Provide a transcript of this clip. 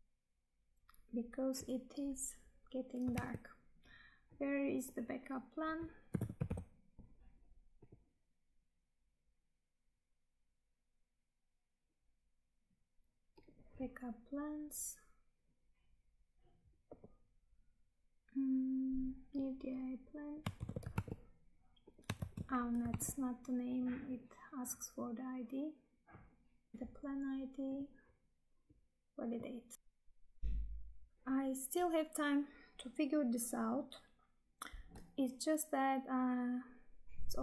because it is getting dark. Where is the backup plan? Backup plans. ADI plan. Oh, that's not the name, it asks for the ID. The plan ID. Validate. I still have time to figure this out. It's just that